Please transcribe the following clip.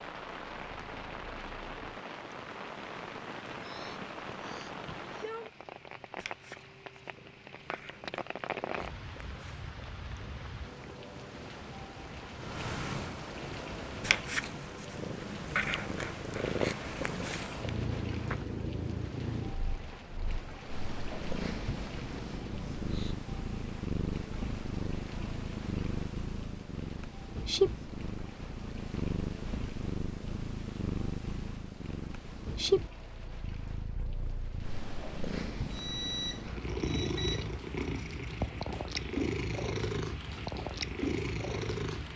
Sheep.